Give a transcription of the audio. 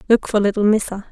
Look for Little Missa.